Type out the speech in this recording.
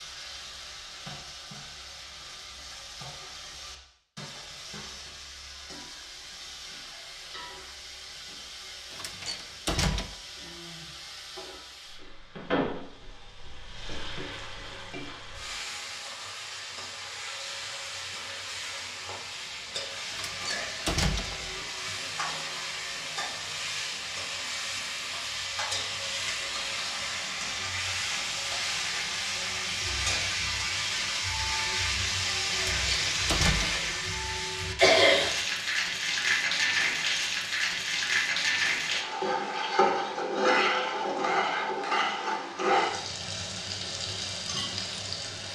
(no speech)